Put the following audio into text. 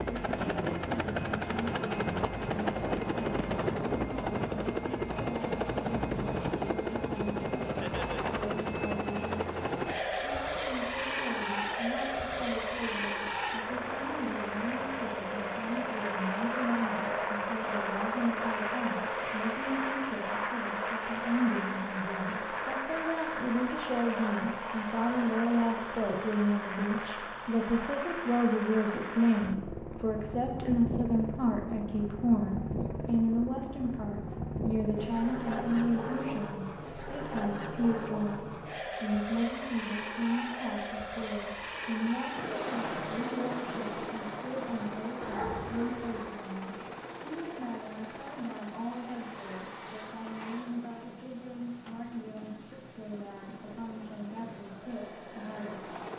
and found a very yacht's boat waiting on the beach. The Pacific well deserves its name, for except in the southern part at Cape Horn, and in the western parts, near the China and Indian Oceans, it has few storms, and is never even clean out of cold, and not